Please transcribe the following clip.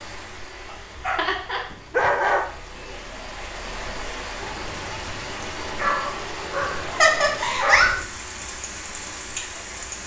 (no speech)